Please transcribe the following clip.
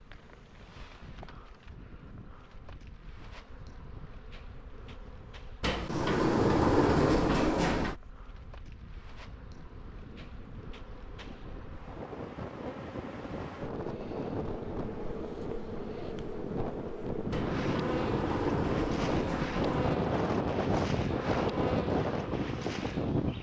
(no speech)